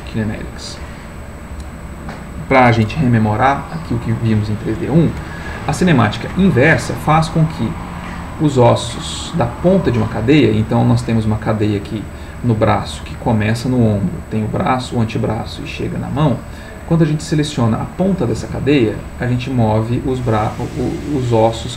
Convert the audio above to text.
kinetics. Para a gente rememorar aqui o que vimos em 3D1, a cinemática inversa faz com que os ossos da ponta de uma cadeia, então nós temos uma cadeia aqui no braço que começa no ombro, tem o braço, o antebraço e chega na mão. Quando a gente seleciona a ponta dessa cadeia, a gente move os ossos